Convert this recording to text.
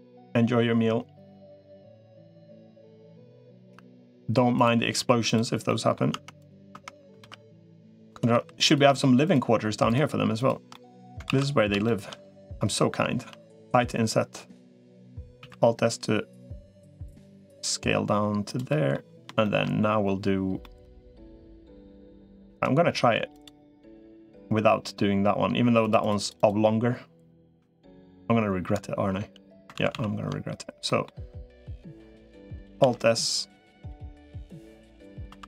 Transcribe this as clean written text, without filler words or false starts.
Enjoy your meal. Don't mind the explosions if those happen. Should we have some living quarters down here for them as well? This is where they live. I'm so kind. I to inset. Alt S to scale down to there. And then now we'll do... I'm gonna try it without doing that one, even though that one's oblonger. I'm gonna regret it, aren't I? Yeah, I'm gonna regret it. So Alt S,